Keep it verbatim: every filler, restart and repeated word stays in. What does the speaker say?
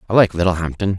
I like Littlehampton.